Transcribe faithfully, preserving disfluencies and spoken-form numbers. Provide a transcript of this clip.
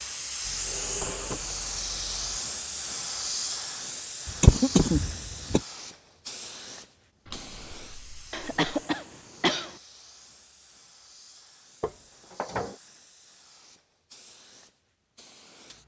(no speech)